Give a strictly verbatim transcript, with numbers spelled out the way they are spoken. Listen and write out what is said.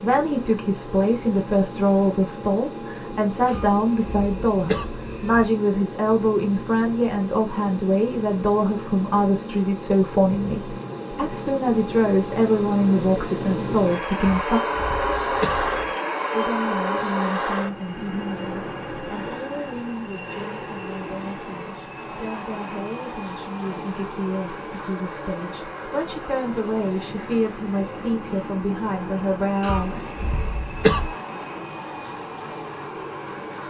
Then he took his place in the first row of the stalls and sat down beside Dolokhov, nudging with his elbow in friendly and offhand way that Dolokhov whom others treated so fawningly. As soon as it rose, everyone in the boxes and stalls became silent. To the stage. When she turned away, she feared he might seize her from behind by her bare arm.